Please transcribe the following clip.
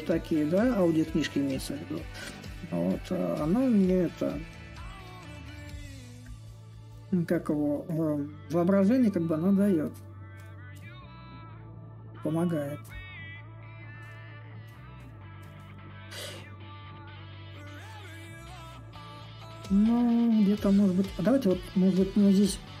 такие, да, аудиокнижки имеется в виду, вот, она не это, как его, воображение как бы она дает, помогает. Ну, где-то, может быть... Давайте вот, может быть, мы здесь